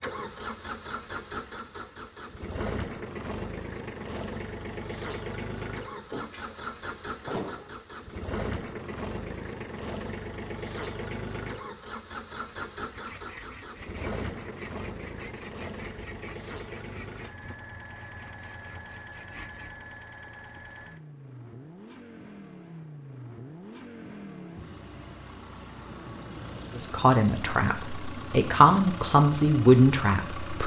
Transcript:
Was caught in the trap, a common, clumsy wooden trap